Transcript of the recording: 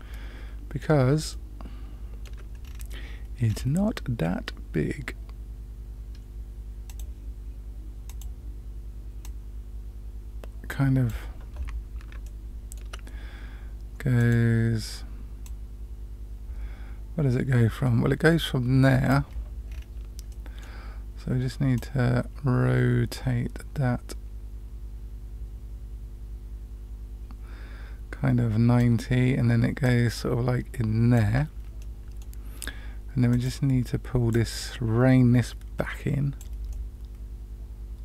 because it's not that big. Kind of goes, where does it go from? Well, it goes from there, so we just need to rotate that kind of 90, and then it goes sort of like in there, and then we just need to pull this, rein this back in.